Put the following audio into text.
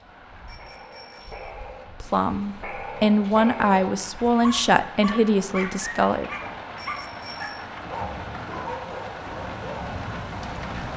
plum, and one eye was swollen shut and hideously discolored.